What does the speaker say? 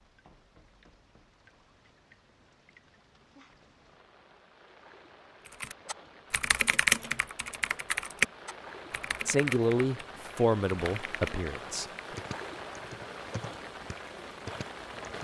Singularly formidable appearance.